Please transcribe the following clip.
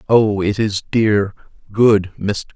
Oh, it is dear, good Mr.